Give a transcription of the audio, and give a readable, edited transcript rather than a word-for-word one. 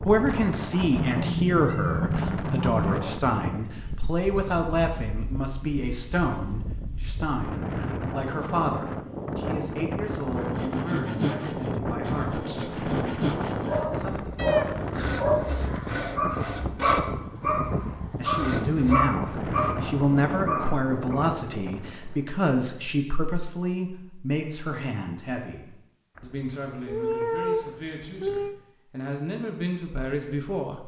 Whoever can see and hear her, the daughter of Stein, play without laughing must be a stone, Stein, like her father. She is 8 years old and learns everything by heart. As she is doing now, she will never acquire velocity because she purposefully makes her hand heavy. Has been traveling with a very severe tutor and has never been to Paris before.